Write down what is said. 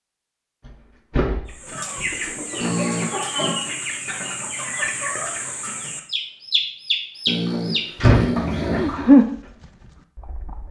(no speech)